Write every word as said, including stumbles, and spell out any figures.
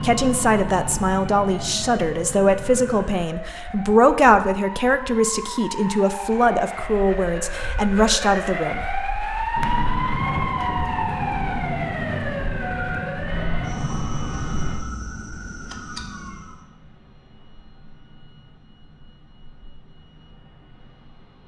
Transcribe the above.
Catching sight of that smile, Dolly shuddered as though at physical pain, broke out with her characteristic heat into a flood of cruel words, and rushed out of the room.